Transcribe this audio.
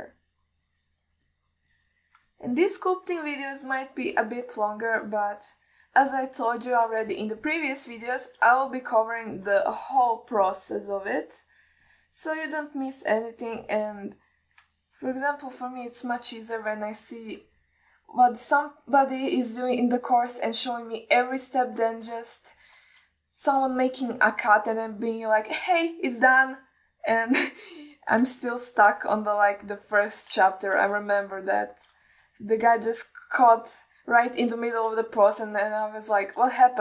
And these sculpting videos might be a bit longer, but as I told you already in the previous videos, I will be covering the whole process of it, so you don't miss anything. And for example, for me it's much easier when I see what somebody is doing in the course and showing me every step than just someone making a cut and then being like, hey, it's done, and I'm still stuck on the first chapter. I remember that the guy just cut right in the middle of the process and then I was like, what happened?